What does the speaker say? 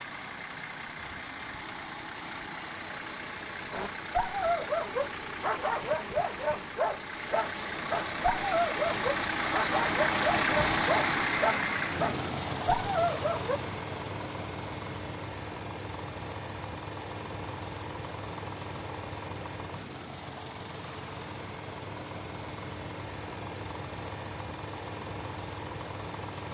(no speech)